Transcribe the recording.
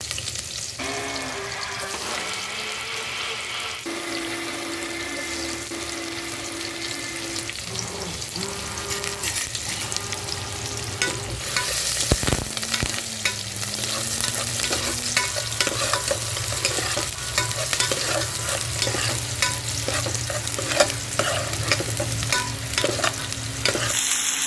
(no speech)